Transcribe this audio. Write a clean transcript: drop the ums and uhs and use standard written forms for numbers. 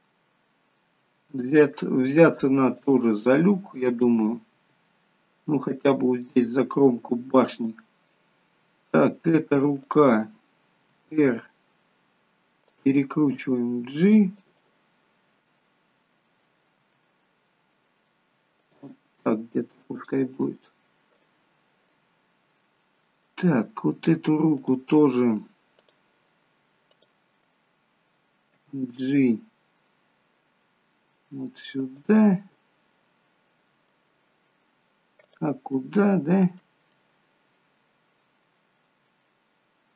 взяться надо тоже за люк, я думаю. Ну, хотя бы вот здесь за кромку башни. Так, это рука R. Перекручиваем G. Вот так где-то пускай будет. Так, вот эту руку тоже G. Вот сюда. А куда, да?